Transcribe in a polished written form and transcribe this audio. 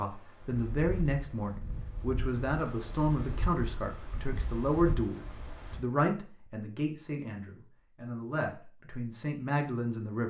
off than the very next morning, which was that of the storm of the counterscarp betwixt the lower Dule to the right and the Gate St. Andrew, and on the left between St. Magdalen's and the river.